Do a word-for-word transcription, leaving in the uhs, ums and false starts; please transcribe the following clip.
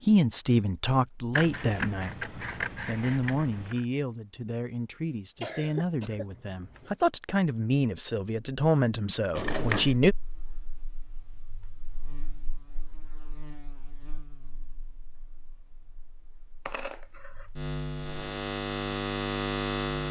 He and Stephen talked late that night, and in the morning he yielded to their entreaties to stay another day with them. I thought it kind of mean of Sylvia to torment him so, when she knew.